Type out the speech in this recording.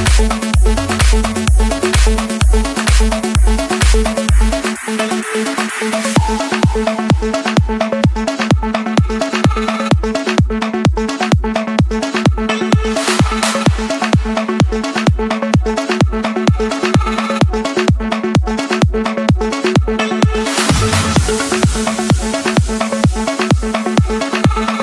(no speech)